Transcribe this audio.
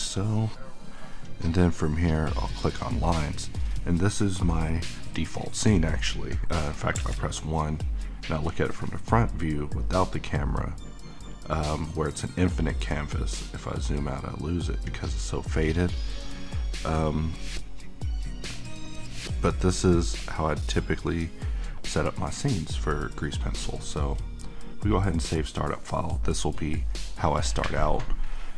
so. And then from here, I'll click on lines. And this is my default scene actually. In fact, if I press 1, and I look at it from the front view without the camera, where it's an infinite canvas. If I zoom out, I lose it because it's so faded. But this is how I typically set up my scenes for Grease Pencil. So we go ahead and save startup file. This will be how I start out.